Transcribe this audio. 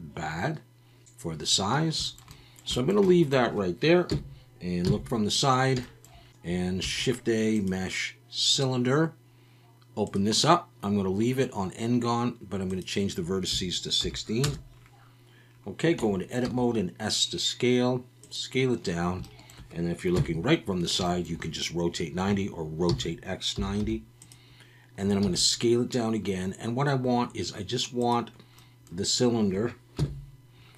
bad for the size. So I'm going to leave that right there and look from the side and Shift A, mesh cylinder. Open this up. I'm going to leave it on N-Gon, but I'm going to change the vertices to 16. Okay, go into edit mode and S to scale. Scale it down. And if you're looking right from the side, you can just rotate 90 or rotate X 90. And then I'm going to scale it down again. And what I want is I just want the cylinder